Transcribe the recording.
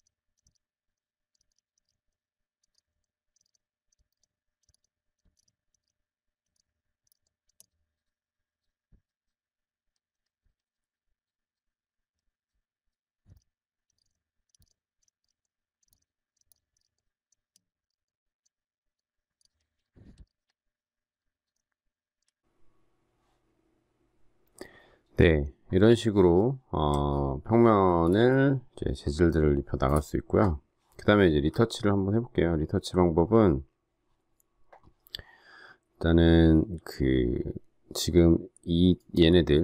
네, 이런 식으로 평면을 이제 재질들을 입혀 나갈 수 있고요. 그 다음에 이제 리터치를 한번 해볼게요. 리터치 방법은 일단은 지금 얘네들